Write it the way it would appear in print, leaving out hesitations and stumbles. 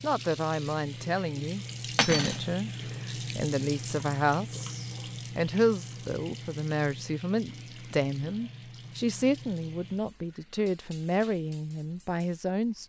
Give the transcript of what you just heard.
Not that I mind telling you. Furniture, and the lease of a house, and his bill for the marriage settlement. Damn him! She certainly would not be deterred from marrying him by his own